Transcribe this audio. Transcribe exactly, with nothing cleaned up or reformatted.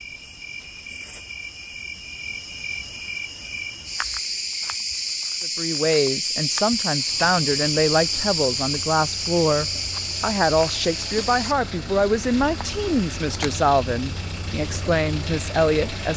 Slippery waves, and sometimes foundered and lay like pebbles on the glass floor. "I had all Shakespeare by heart before I was in my teens, Mister Salvin," exclaimed Miss Elliot, as